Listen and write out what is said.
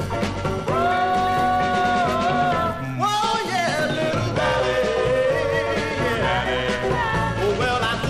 (no speech)